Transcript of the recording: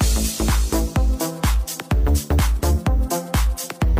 (no speech)